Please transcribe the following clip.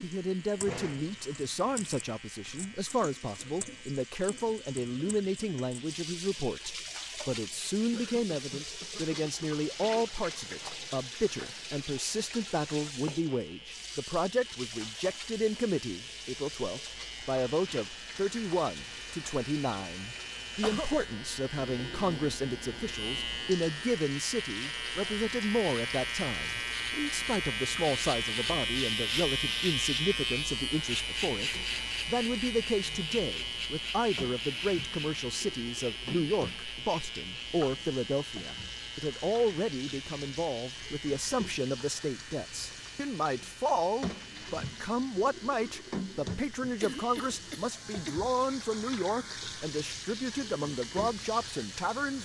He had endeavored to meet and disarm such opposition, as far as possible, in the careful and illuminating language of his report. But it soon became evident that against nearly all parts of it, a bitter and persistent battle would be waged. The project was rejected in committee, April 12th, by a vote of 31 to 29. The importance of having Congress and its officials in a given city represented more at that time. In spite of the small size of the body and the relative insignificance of the interest before it, than would be the case today with either of the great commercial cities of New York, Boston, or Philadelphia. It had already become involved with the assumption of the state debts. It might fall, but come what might, the patronage of Congress must be drawn from New York and distributed among the grog shops and taverns